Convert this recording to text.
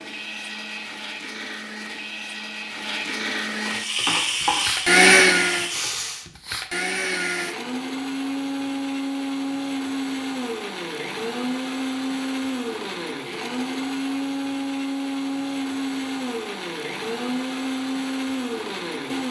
(no speech)